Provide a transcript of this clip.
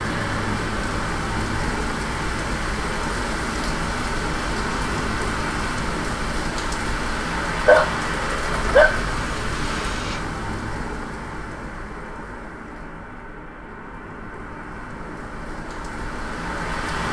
(no speech)